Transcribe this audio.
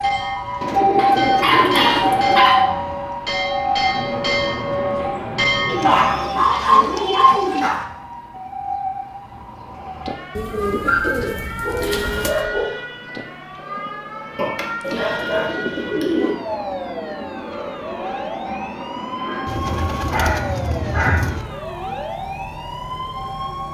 (no speech)